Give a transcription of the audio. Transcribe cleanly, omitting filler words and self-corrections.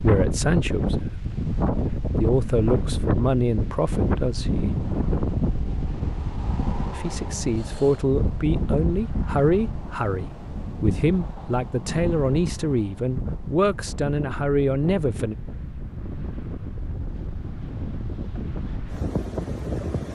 We're at Sancho's. The author looks for money and profit, does he? If he succeeds, for it'll be only hurry, hurry. With him, like the tailor on Easter Eve, and works done in a hurry are never finished.